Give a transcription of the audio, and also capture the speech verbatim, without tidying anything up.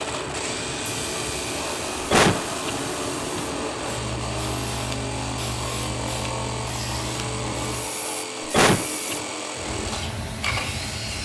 (no speech)